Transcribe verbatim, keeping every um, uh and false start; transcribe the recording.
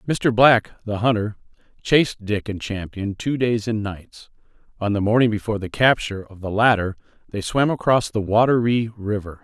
Mister Black, the hunter, chased Dick and Champion two days and nights. On the morning before the capture of the latter, they swam across the Wateree River.